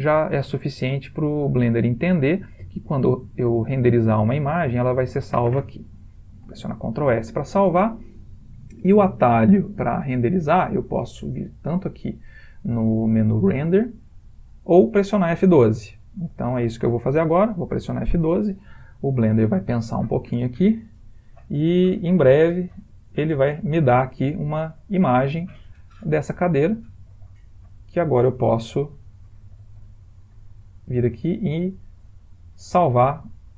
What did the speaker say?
já é suficiente para o Blender entender que quando eu renderizar uma imagem, ela vai ser salva aqui. Pressiona Ctrl S para salvar. E o atalho para renderizar, eu posso vir tanto aqui no menu Render, ou pressionar F12. Então é isso que eu vou fazer agora, vou pressionar F12, o Blender vai pensar um pouquinho aqui, e em breve ele vai me dar aqui uma imagem dessa cadeira, que agora eu posso vir aqui e salvar